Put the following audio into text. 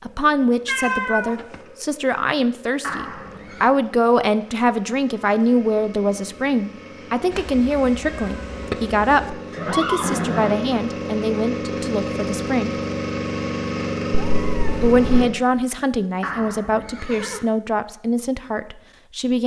Upon which said the brother, "Sister, I am thirsty. I would go and have a drink if I knew where there was a spring. I think I can hear one trickling." He got up, took his sister by the hand, and they went to look for the spring. But when he had drawn his hunting knife and was about to pierce Snowdrop's innocent heart, she began